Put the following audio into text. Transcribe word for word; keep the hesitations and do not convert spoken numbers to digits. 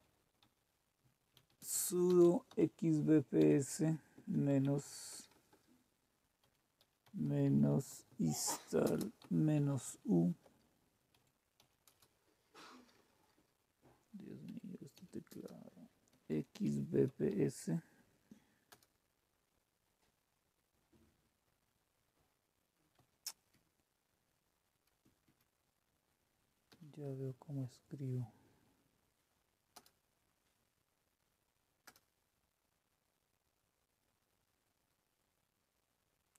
sudo xbps menos menos install menos u. Dios mío, este teclado. Xbps ya veo cómo escribo.